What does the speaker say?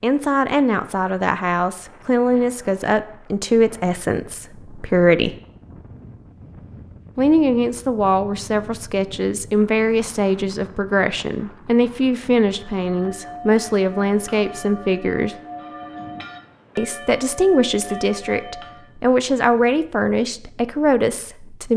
Inside and outside of that house, cleanliness goes up into its essence, purity. Leaning against the wall were several sketches in various stages of progression, and a few finished paintings, mostly of landscapes and figures. That distinguishes the district, and which has already furnished a Carotis